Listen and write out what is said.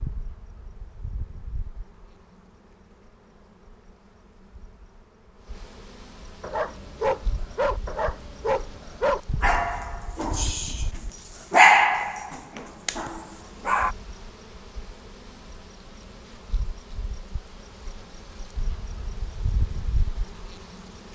(no speech)